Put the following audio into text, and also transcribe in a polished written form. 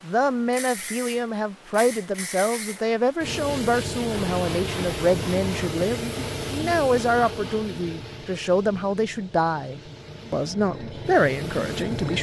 The men of Helium have prided themselves that they have ever shown Barsoom how a nation of red men should live. Now is our opportunity to show them how they should die. Was not very encouraging, to be sure.